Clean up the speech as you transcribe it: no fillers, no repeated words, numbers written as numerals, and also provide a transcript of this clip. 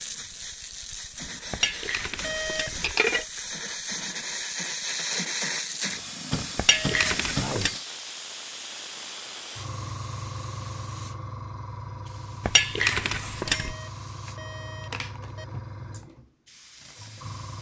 (no speech)